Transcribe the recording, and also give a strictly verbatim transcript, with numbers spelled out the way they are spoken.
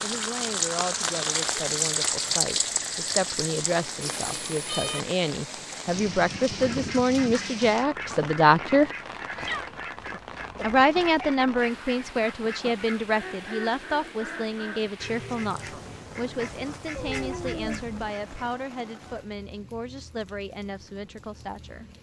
His languor altogether was quite a wonderful sight, except when he addressed himself to his cousin Annie. "Have you breakfasted this morning, Mister Jack?" said the doctor. Arriving at the number in Queen Square to which he had been directed, he left off whistling and gave a cheerful knock, which was instantaneously answered by a powder-headed footman in gorgeous livery and of symmetrical stature.